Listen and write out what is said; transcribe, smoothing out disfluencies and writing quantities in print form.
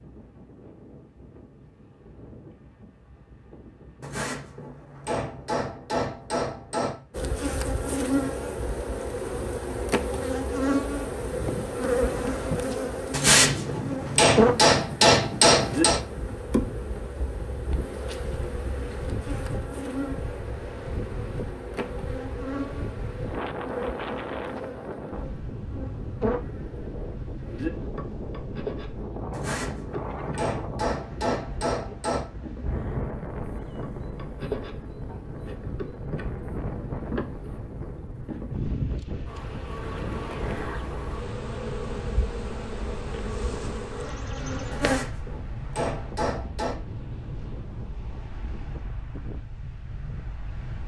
(no speech)